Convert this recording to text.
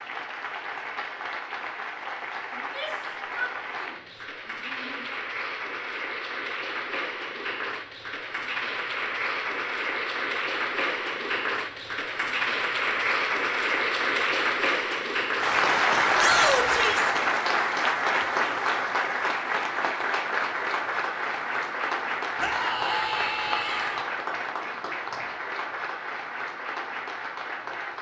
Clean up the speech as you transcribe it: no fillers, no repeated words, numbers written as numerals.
(no speech)